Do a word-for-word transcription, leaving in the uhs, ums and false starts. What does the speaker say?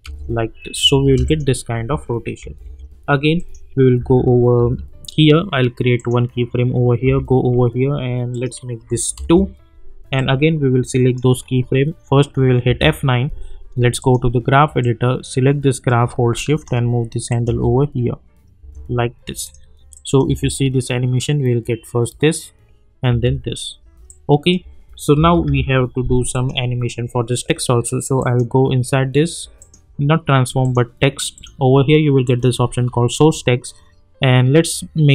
like this. So we will get this kind of rotation. Again we will go over here. I'll create one keyframe over here, go over here and let's make this two, and again we will select those keyframe. First we will hit F nine. Let's go to the graph editor, select this graph, hold shift and move this handle over here like this. So if you see this animation, we will get first this and then this. Okay, so now we have to do some animation for this text also. So I'll go inside this, not transform but text. Over here you will get this option called source text, and let's make